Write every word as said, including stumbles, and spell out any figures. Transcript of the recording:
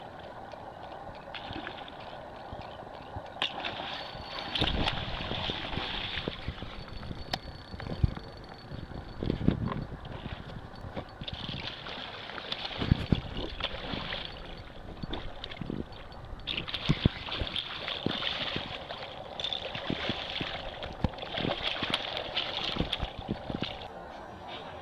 (no speech)